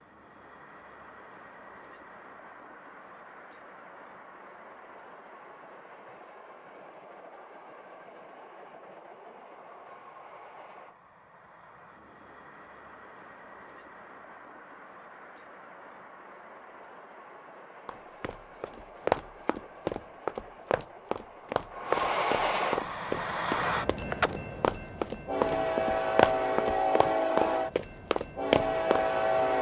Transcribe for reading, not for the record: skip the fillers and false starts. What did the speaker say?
(no speech)